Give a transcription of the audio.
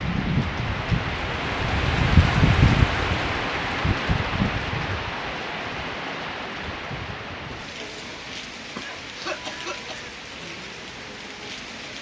(no speech)